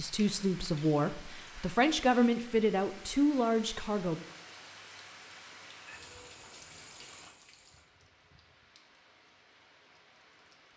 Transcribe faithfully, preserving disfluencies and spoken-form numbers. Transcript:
two sloops of war, the French government fitted out two large cargo